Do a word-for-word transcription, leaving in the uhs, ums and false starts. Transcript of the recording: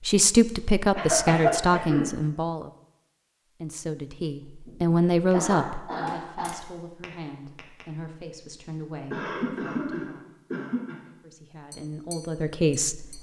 She stooped to pick up the scattered stockings and ball of, and so did he. And when they rose up, he had fast hold of her hand, and her face was turned away. The papers he had in an old leather case